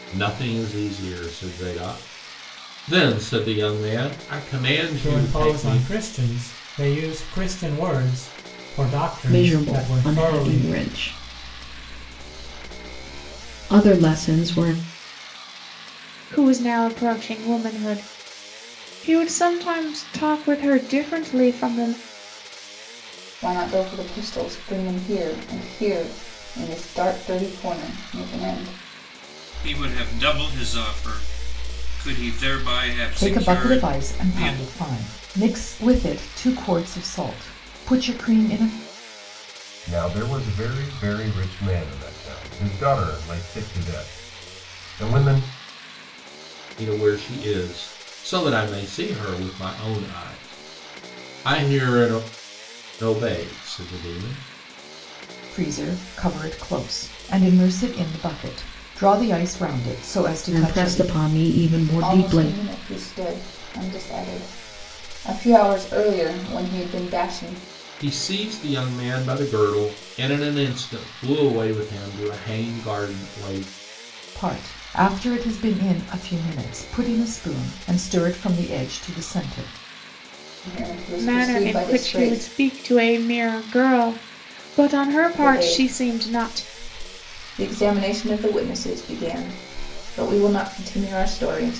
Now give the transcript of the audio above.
Nothing is easier, said Zadok. Then, said the young man, I command you to impose on Christians. They use Christian words for doctrines measurable that were thoroughly rich. Other lessons were who was now approaching womanhood. He would sometimes talk with her differently from them. Why not go for the pistols, bring them here and here in this dark, dirty corner, make an end. He would have doubled his offer. Could he thereby have Take a bucket of ice and pound it fine. Mix with it 2 quarts of salt. Put your cream in a... Now there was a very, very rich man in that town. His daughter lay sick to death. The women... You know where she is, so that I may see her with my own eyes. I hear and obey, said the demon. Freezer, cover it close, and immerse it in the bucket. Draw the ice round it, so as to touch pressed upon me even more deeply. Almost a minute he stood, undecided. A few hours earlier, when he had been dashing, he seized the young man by the girdle, and in an instant flew away with him to a hanging garden place. Part. After it has been in a few minutes, put in a spoon and stir it from the edge to the center. The manner in which he would speak to a mere girl, but on her part she seemed not. The examination of the witnesses began, but we will not continue our story until